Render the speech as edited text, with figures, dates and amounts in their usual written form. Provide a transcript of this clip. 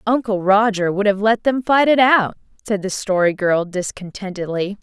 Uncle Roger would have let them fight it out," said the Story Girl discontentedly.